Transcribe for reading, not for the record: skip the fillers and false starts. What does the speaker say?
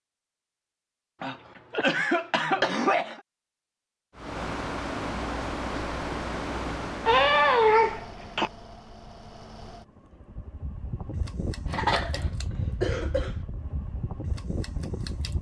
(no speech)